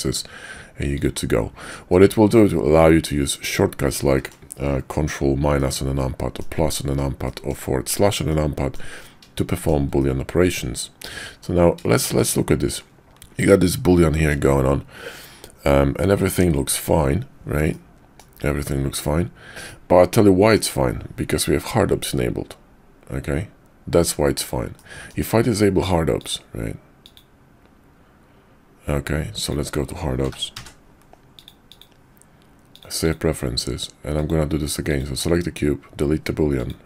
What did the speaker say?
and you're good to go. What it will do, it will allow you to use shortcuts like Control minus on the numpad, or plus on the numpad, or / on the numpad to perform Boolean operations. So now let's look at this. You got this Boolean here going on, and everything looks fine, right? Everything looks fine, but I'll tell you why it's fine, because we have hard ops enabled. Okay, that's why it's fine. If I disable hard ops, right? Okay, so let's go to hard ops, save preferences, and I'm gonna do this again. So select the cube, delete the Boolean,